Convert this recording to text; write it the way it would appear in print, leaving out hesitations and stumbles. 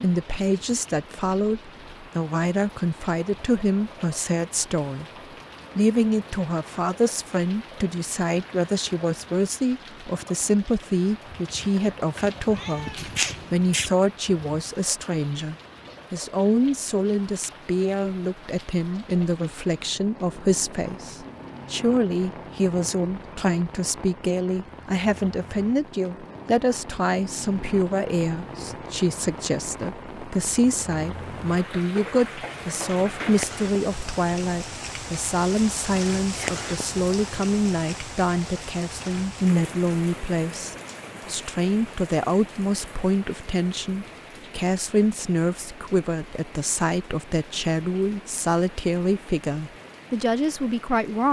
In the pages that followed, the writer confided to him her sad story, leaving it to her father's friend to decide whether she was worthy of the sympathy which he had offered to her when he thought she was a stranger. His own sullen despair looked at him in the reflection of his face. "Surely," he resumed, trying to speak gaily, "I haven't offended you. Let us try some purer air," she suggested. "The seaside might do you good. The soft mystery of twilight, the solemn silence of the slowly coming night dawned at Catherine in that lonely place." Strained to their utmost point of tension, Catherine's nerves quivered at the sight of that shadowy, solitary figure. "The judges will be quite wrong,"